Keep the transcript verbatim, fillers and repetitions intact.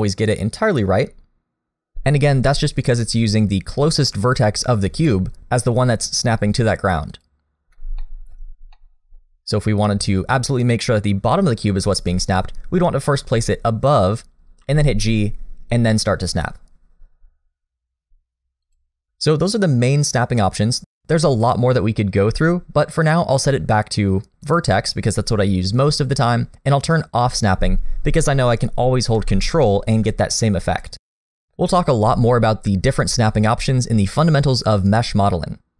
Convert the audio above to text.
always get it entirely right. And again, that's just because it's using the closest vertex of the cube as the one that's snapping to that ground. So if we wanted to absolutely make sure that the bottom of the cube is what's being snapped, we'd want to first place it above and then hit G and then start to snap. So those are the main snapping options. There's a lot more that we could go through, but for now I'll set it back to vertex because that's what I use most of the time, and I'll turn off snapping because I know I can always hold control and get that same effect. We'll talk a lot more about the different snapping options in the fundamentals of mesh modeling.